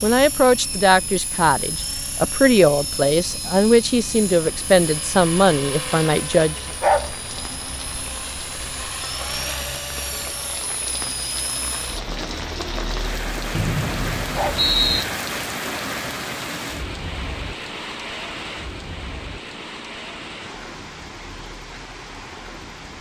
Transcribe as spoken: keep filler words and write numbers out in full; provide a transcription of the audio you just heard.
When I approached the doctor's cottage, a pretty old place, on which he seemed to have expended some money, if I might judge,